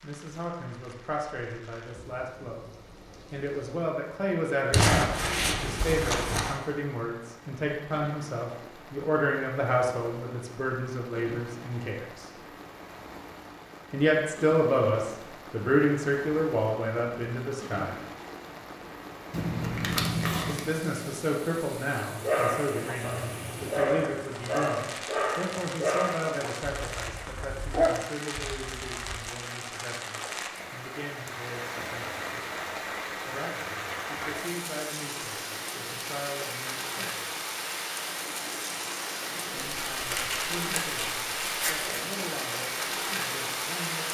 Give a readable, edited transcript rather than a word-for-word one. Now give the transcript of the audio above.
Mrs. Hawkins was prostrated by this last blow, and it was well that Clay was at her side to stay her with comforting words and take upon himself the ordering of the household with its burdens of labors and cares. And yet, still above us, the brooding circular wall went up into the sky. His business was so crippled now, and so degraded, that to leave it would be ruined. Therefore, he sold out at a sacrifice, but that he was considerably reduced in worldly possessions, and began his voyage to Frankfurt. Arriving, he proceeded by the newspaper with the trial of new strength.